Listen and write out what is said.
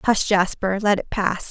Hush, Jasper, let it pass.